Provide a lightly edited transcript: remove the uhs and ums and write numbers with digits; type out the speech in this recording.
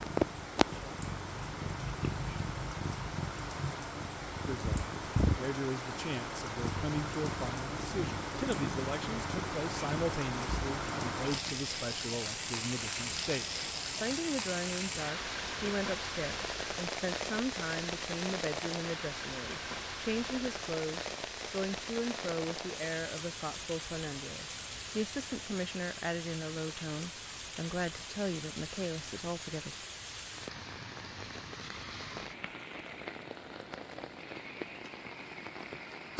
Where there is the chance of their coming to a final decision. 10 of these elections took place simultaneously, counting votes for the special electors in the different states. Finding the drawing room dark, he went upstairs and spent some time between the bedroom and the dressing room, changing his clothes, going to and fro with the air of a thoughtful somnambulist. The assistant commissioner added in a low tone, "I'm glad to tell you that Michaelis is altogether..."